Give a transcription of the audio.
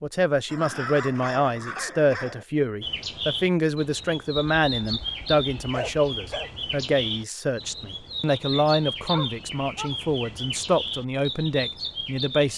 Whatever she must have read in my eyes, it stirred her to fury. Her fingers, with the strength of a man in them, dug into my shoulders. Her gaze searched me, like a line of convicts marching forwards, and stopped on the open deck near the base